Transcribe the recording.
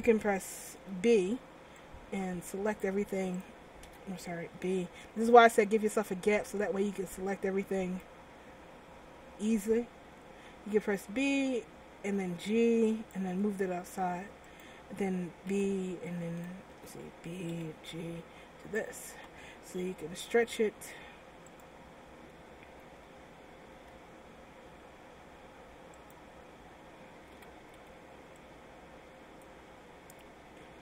You can press B and select everything. I'm sorry, B. This is why I said give yourself a gap so that way you can select everything easily. You can press B and then G and then move it outside. Then B and then B, G to this. So you can stretch it.